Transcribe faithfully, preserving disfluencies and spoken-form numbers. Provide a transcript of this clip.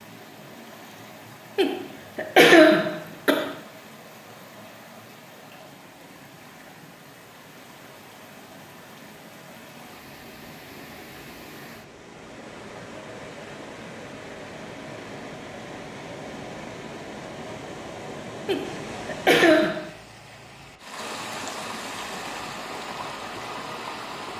(no speech)